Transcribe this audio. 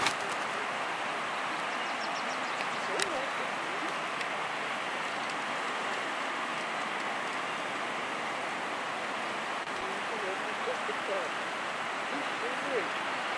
(no speech)